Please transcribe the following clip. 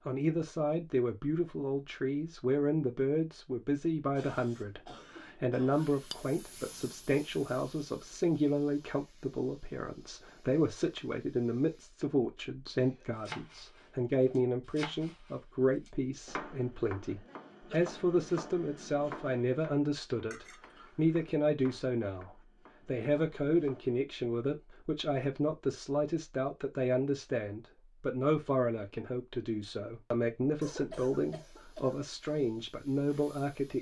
On either side there were beautiful old trees wherein the birds were busy by the hundred, and a number of quaint but substantial houses of singularly comfortable appearance. They were situated in the midst of orchards and gardens, and gave me an impression of great peace and plenty. As for the system itself, I never understood it, neither can I do so now. They have a code in connection with it, which I have not the slightest doubt that they understand, but no foreigner can hope to do so. A magnificent building of a strange but noble architecture